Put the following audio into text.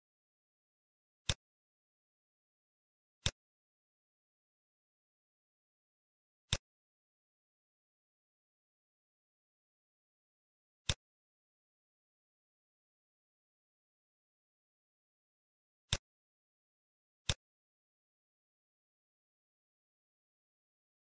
(no speech)